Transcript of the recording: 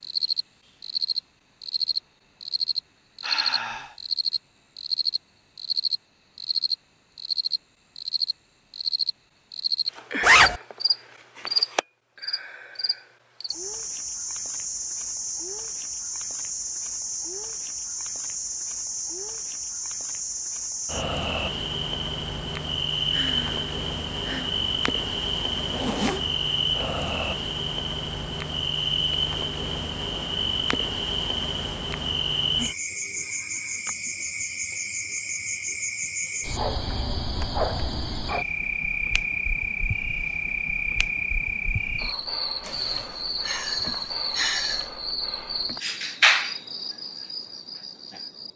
(no speech)